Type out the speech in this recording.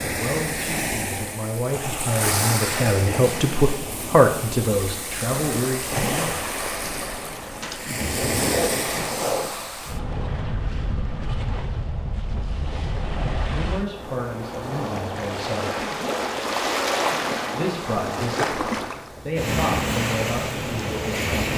My wife is hiring me in the cabin to help to put heart into those travel-weary cabins. The worst part is the movement outside. This part is they have thought when they're about to do